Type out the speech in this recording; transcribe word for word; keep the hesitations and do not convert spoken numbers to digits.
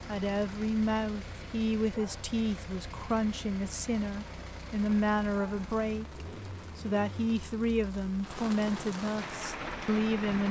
At every mouth he with his teeth was crunching a sinner in the manner of a brake, so that he three of them tormented thus leave him in